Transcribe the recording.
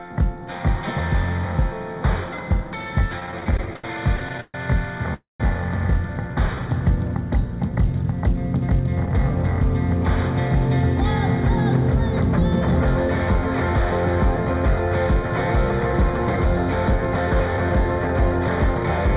(no speech)